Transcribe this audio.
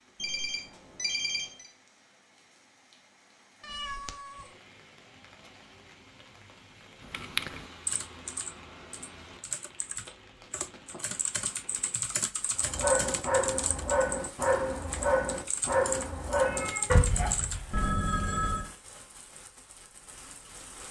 (no speech)